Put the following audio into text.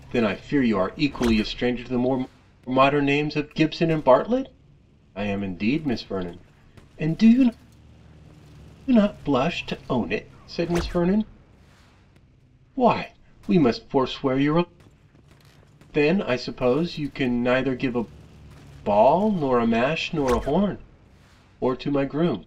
Then I fear you are equally a stranger to the more modern names of Gibson and Bartlett? I am indeed, Miss Vernon. And do you not blush to own it? Said Miss Vernon. Why, we must forswear your... Then, I suppose, you can neither give a ball, nor a mash, nor a horn, or to my groom.